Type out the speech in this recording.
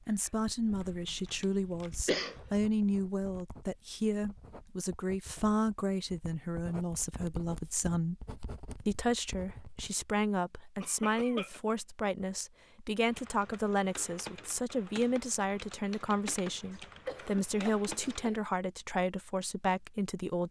And Spartan mother as she truly was, Ione knew well that here was a grief far greater than her own loss of her beloved son. He touched her. She sprang up, and smiling with forced brightness, began to talk of the Lennoxes with such a vehement desire to turn the conversation that Mr. Hale was too tender-hearted to try to force it back into the old